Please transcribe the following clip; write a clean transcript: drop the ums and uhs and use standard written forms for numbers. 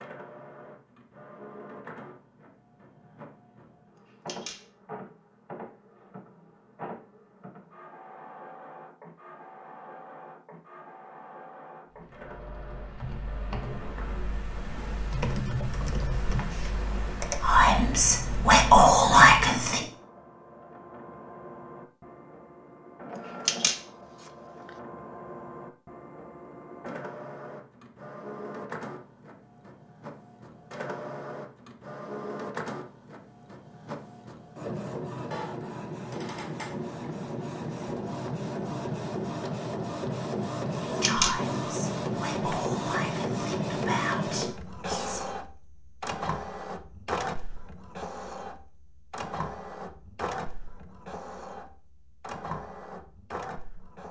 We're all I can think. Times when all I can think about is